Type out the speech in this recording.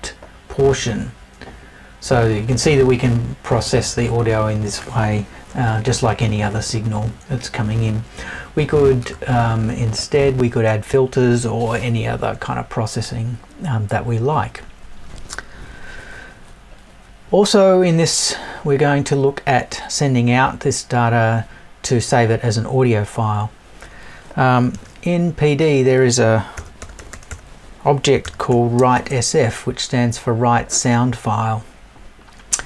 portion. So you can see that we can process the audio in this way, just like any other signal that's coming in. We could instead we could add filters or any other kind of processing that we like. Also in this we're going to look at sending out this data to save it as an audio file. In PD there is a object called write SF, which stands for write sound file.